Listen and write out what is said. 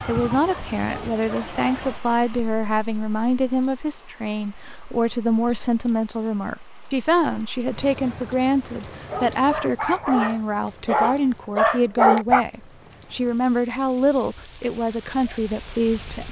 It was not apparent whether the thanks applied to her having reminded him of his train, or to the more sentimental remark. She found she had taken for granted that after accompanying Ralph to Gardencourt he had gone away. She remembered how little it was a country that pleased him.